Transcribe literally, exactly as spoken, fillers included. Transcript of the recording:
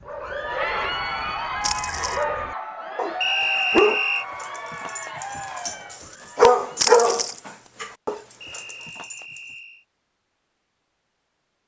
(no speech)